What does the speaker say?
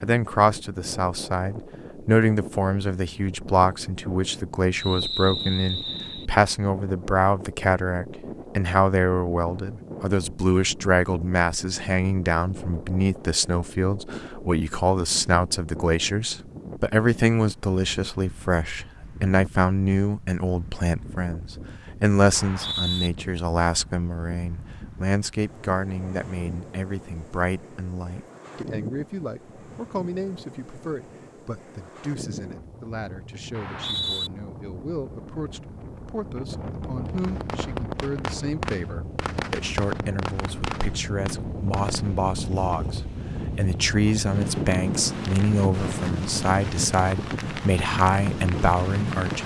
I then crossed to the south side, noting the forms of the huge blocks into which the glacier was broken in, passing over the brow of the cataract, and how they were welded. Are those bluish draggled masses hanging down from beneath the snowfields what you call the snouts of the glaciers? But everything was deliciously fresh, and I found new and old plant friends, and lessons on nature's Alaska moraine, landscape gardening that made everything bright and light. Get angry if you like, or call me names if you prefer it, but the deuce is in it. The latter, to show that she bore no ill will, approached Porthos, upon whom she conferred the same favor. At short intervals with picturesque moss-embossed logs, and the trees on its banks, leaning over from side to side, made high and bowering arches.